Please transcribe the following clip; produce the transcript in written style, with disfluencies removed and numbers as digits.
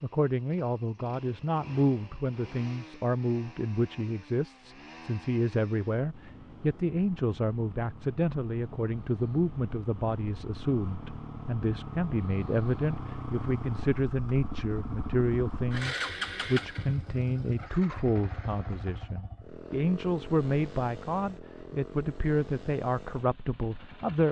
Accordingly, although God is not moved when the things are moved in which he exists, since he is everywhere, yet the angels are moved accidentally according to the movement of the bodies assumed, and this can be made evident if we consider the nature of material things which contain a twofold composition. The angels were made by God. It would appear that they are corruptible of their